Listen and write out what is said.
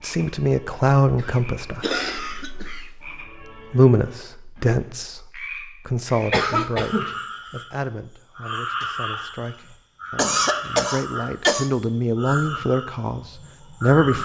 It seemed to me a cloud encompassed us, luminous, dense, consolidated and bright, as adamant on which the sun is striking. And the great light kindled in me a longing for their cause, never before